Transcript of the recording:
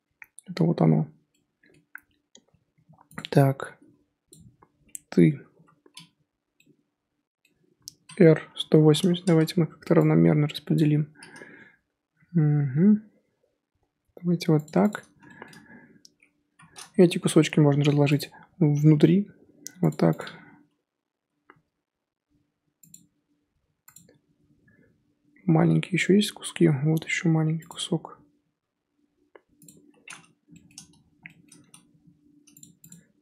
Это вот оно. Так. Ты. R180. Давайте мы как-то равномерно распределим. Угу. Давайте вот так. Эти кусочки можно разложить внутри. Вот так. Маленькие еще есть куски. Вот еще маленький кусок.